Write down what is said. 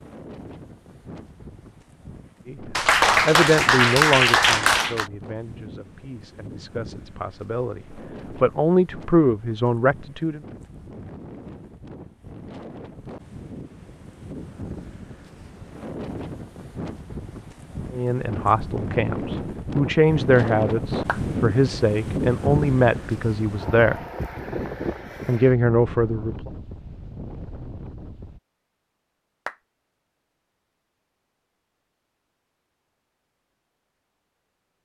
evidently no longer trying to show the advantages of peace and discuss its possibility, but only to prove his own rectitude. And hostile camps, who changed their habits for his sake and only met because he was there, and giving her no further reply.